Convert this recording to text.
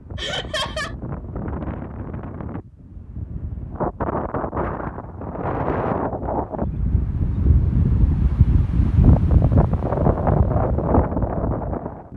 (no speech)